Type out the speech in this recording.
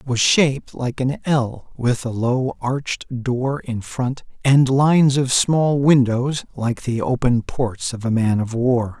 was shaped like an L with a low arched door in front and lines of small windows like the open ports of a man of war.